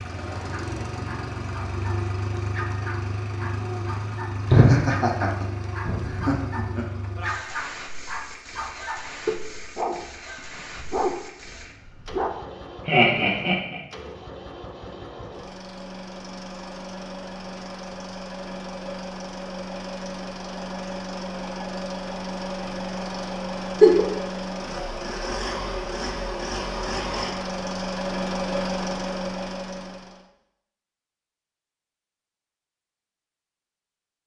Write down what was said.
(no speech)